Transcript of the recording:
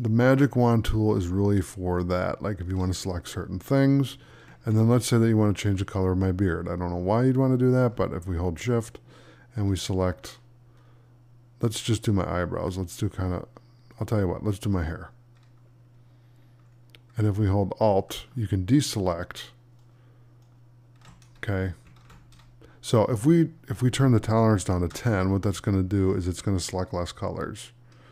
The magic wand tool is really for that, like if you want to select certain things, and then let's say that you want to change the color of my beard. I don't know why you'd want to do that, but if we hold shift and we select, let's just do my eyebrows. Let's do I'll tell you what, let's do my hair. And if we hold Alt, you can deselect. Okay. So if we turn the tolerance down to 10, what that's going to do is it's going to select less colors.